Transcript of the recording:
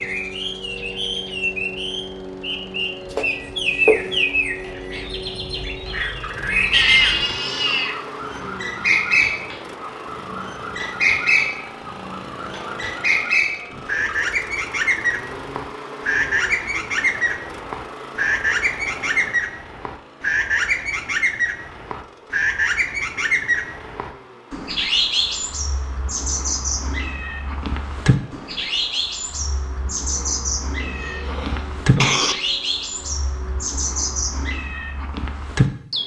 (no speech)